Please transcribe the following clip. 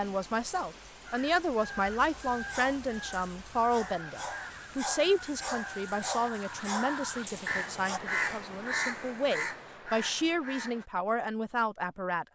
and was myself, and the other was my lifelong friend and chum, Carl Benda, who saved his country by solving a tremendously difficult scientific puzzle in a simple way, by sheer reasoning power and without apparatus.